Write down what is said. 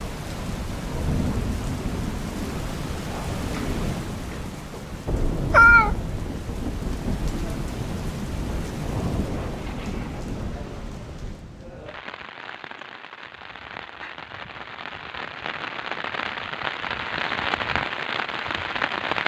(no speech)